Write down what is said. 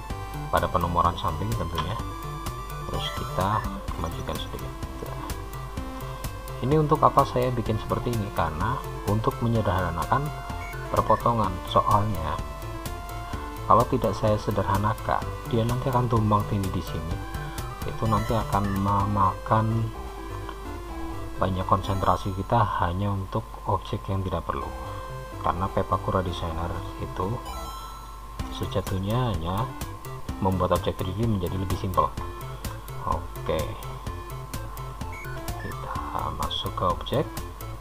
pada penomoran samping tentunya. Terus kita majukan sedikit. Ini untuk apa saya bikin seperti ini? Karena untuk menyederhanakan perpotongan. Soalnya kalau tidak saya sederhanakan, dia nanti akan tumbang ini di sini. Itu nanti akan memakan banyak konsentrasi kita hanya untuk objek yang tidak perlu. Karena Pepakura Designer itu sejatinya hanya membuat objek 3D menjadi lebih simpel. Oke, kita masuk ke objek,